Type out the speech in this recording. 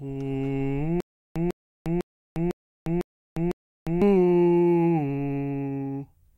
(no speech)